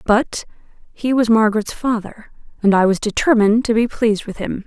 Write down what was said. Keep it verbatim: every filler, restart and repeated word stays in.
But he was Margaret's father, and I was determined to be pleased with him.